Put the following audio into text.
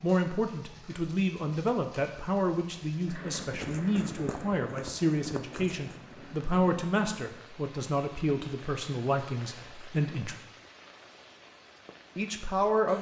More important, it would leave undeveloped that power which the youth especially needs to acquire by serious education, the power to master what does not appeal to the personal likings and interests. Each power of